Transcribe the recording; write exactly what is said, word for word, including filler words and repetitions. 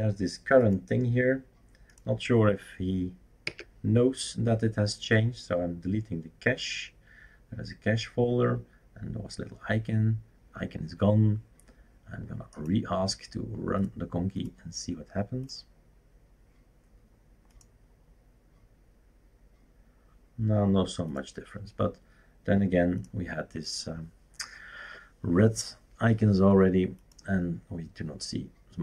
There's this current thing here. Not sure if he knows that it has changed, so I'm deleting the cache. There's a cache folder, and there was a little icon. Icon is gone. I'm gonna re-ask to run the Conky and see what happens. No, not so much difference, but then again we had this um, red icons already, and we do not see